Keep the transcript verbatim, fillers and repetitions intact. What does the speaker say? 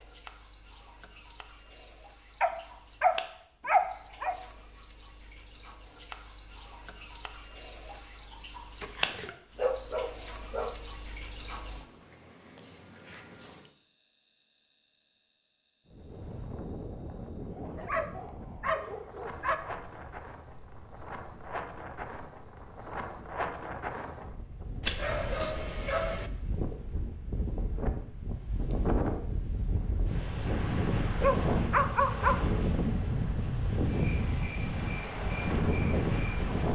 (no speech)